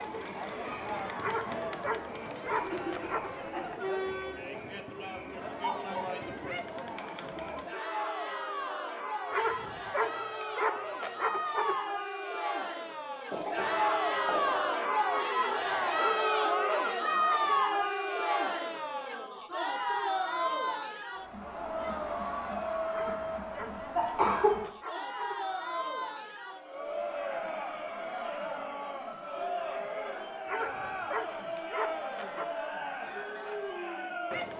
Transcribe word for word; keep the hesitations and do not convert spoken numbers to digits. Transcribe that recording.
(no speech)